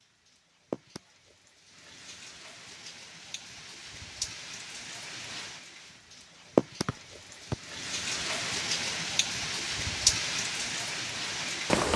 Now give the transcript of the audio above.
(no speech)